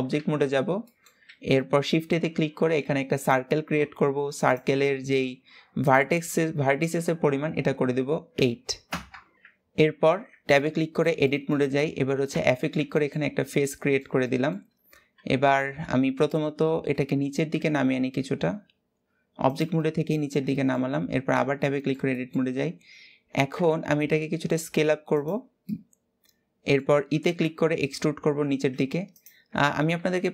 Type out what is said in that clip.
Object মোডে যাব, এরপর শিফটেতে ক্লিক করে এখানে একটা সার্কেল ক্রিয়েট করব। সার্কেলের যেই ভার্টিসেসের পরিমাণ এটা করে দেব 8। এরপর ট্যাবে ক্লিক করে এডিট মোডে যাই, এবার হচ্ছে এফে ক্লিক করে এখানে একটা ফেস ক্রিয়েট করে দিলাম। এবার আমি প্রথমত এটাকে নিচের দিকে নামিয়ে আনি কিছুটা, অবজেক্ট মোডে থেকেই নিচের দিকে নামালাম। এরপর আবার ট্যাবে ক্লিক করে এডিট মোডে যাই। এখন আমি এটাকে কিছুটা স্কেল আপ করব, এরপর ইতে ক্লিক করে এক্সট্রুড করব নিচের দিকে। আমি আপনাদেরকে